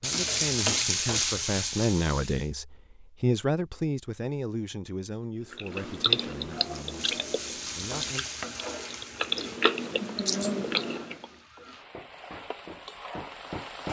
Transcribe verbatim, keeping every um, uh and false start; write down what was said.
Not notwithstanding his contempt for fast men nowadays, he is rather pleased with any allusion to his own youthful reputation in that line. Not